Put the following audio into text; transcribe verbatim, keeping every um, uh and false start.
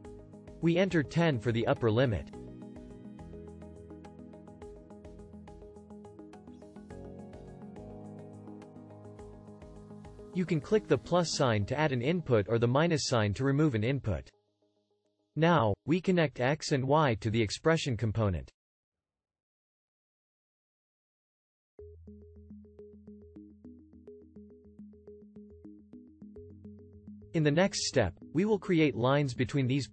We enter ten for the upper limit. You can click the plus sign to add an input or the minus sign to remove an input. Now, we connect x and y to the expression component. In the next step, we will create lines between these